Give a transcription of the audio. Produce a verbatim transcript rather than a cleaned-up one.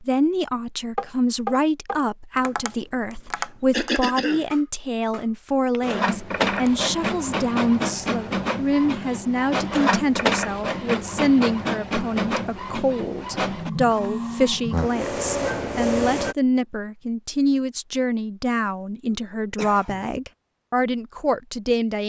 Then the otter comes right up out of the earth, with body and tail and four legs, and shuffles down the slope. Grim has now to content herself with sending her opponent a cold, dull, fishy glance, and let the nipper continue its journey down into her draw bag. Ardent court to Dame Diana.